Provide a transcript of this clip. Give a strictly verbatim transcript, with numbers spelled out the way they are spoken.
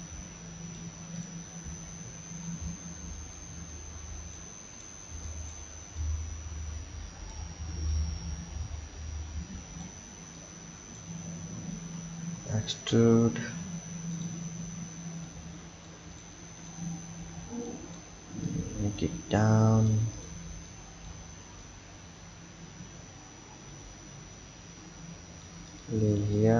Extrude. Make it down. Here.